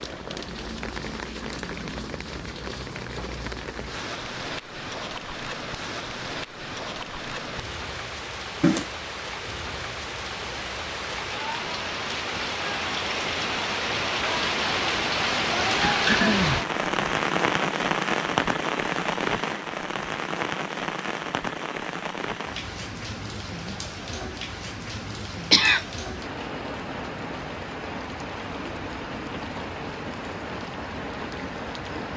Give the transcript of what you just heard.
(no speech)